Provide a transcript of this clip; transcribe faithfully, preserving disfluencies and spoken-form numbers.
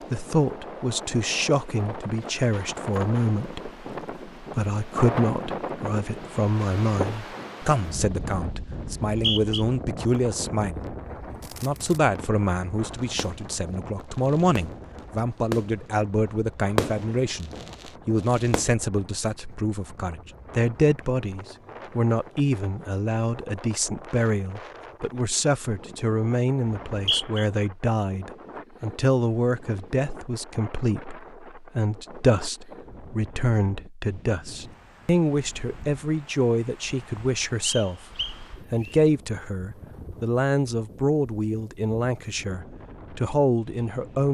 The thought was too shocking to be cherished for a moment, but I could not drive it from my mind. "Come," said the Count, smiling with his own peculiar smile. "Not so bad for a man who is to be shot at seven o'clock tomorrow morning." Vampa looked at Albert with a kind of admiration. He was not insensible to such proof of courage. Their dead bodies were not even allowed a decent burial, but were suffered to remain in the place where they died until the work of death was complete and dust returned to dust. The king wished her every joy that she could wish herself, and gave to her the lands of Broadweald in Lancashire to hold in her own